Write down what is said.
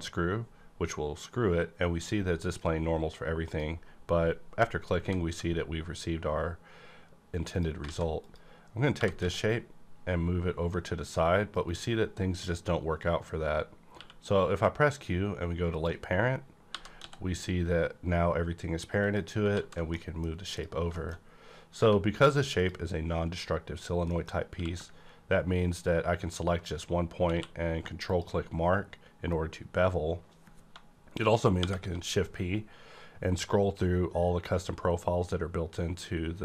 screw, which will screw it, and we see that it's displaying normals for everything, but after clicking we see that we've received our intended result. I'm going to take this shape and move it over to the side, but we see that things just don't work out for that. So if I press Q and we go to late parent, we see that now everything is parented to it, and we can move the shape over. So because the shape is a non-destructive solenoid type piece, that means that I can select just one point and control click mark in order to bevel. It also means I can shift P and scroll through all the custom profiles that are built into